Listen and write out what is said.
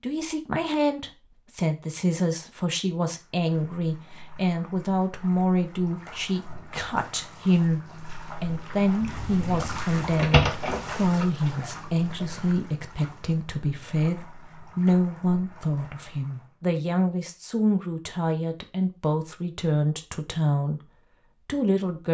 "Do you seek my hand?" said the scissors, for she was angry, and without more ado she cut him, and then he was condemned. While he was anxiously expecting to be fed, no one thought of him. The youngest soon grew tired, and both returned to town. Two little